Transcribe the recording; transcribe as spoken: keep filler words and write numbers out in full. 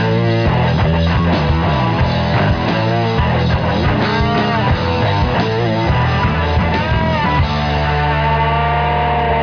(no speech)